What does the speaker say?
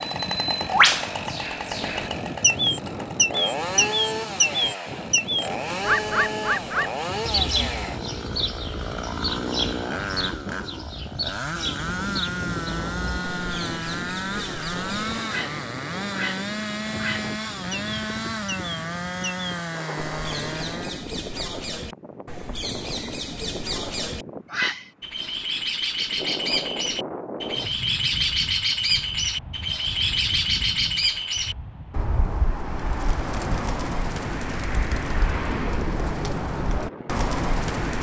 (no speech)